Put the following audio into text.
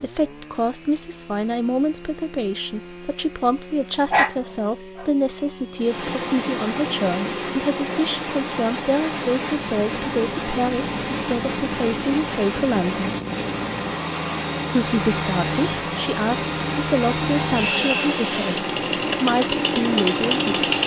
The fact caused Mrs. Viner a moment's perturbation, but she promptly adjusted herself to the necessity of proceeding on her journey, and her decision confirmed Darrow's resolve to go to Paris instead of retracing his way to London. "Will you be starting?" she asked, with a lofty assumption of indifference. "Might be, Lady Edith.